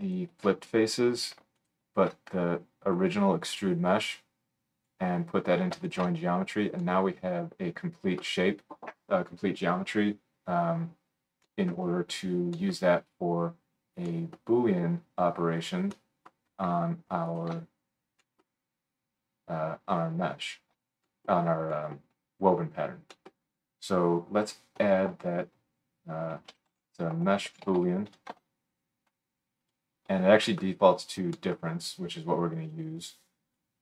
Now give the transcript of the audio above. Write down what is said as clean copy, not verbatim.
the flipped faces, but the original extrude mesh, and put that into the join geometry, and now we have a complete shape, complete geometry, in order to use that for a Boolean operation on our mesh, on our woven pattern. So let's add that the mesh Boolean, and it actually defaults to difference, which is what we're going to use.